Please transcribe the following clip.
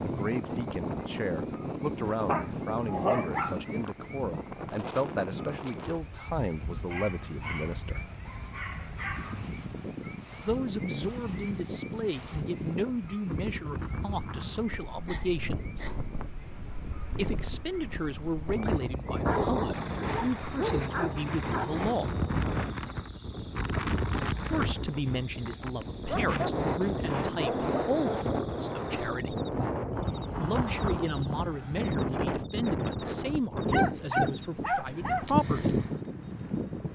The grave deacon in the chair looked around with frowning wonder at such indecorum, and felt that especially ill-timed was the levity of the minister. Those absorbed in display can give no due measure of thought to social obligations. If expenditures were regulated by the public, few persons would be within the law. First to be mentioned is the love of parents, the root and type of all the forms of charity. Luxury in a moderate measure may be defended by the same arguments as those for private property.